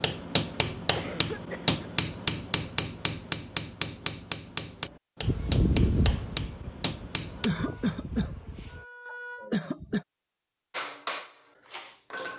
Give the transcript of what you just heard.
(no speech)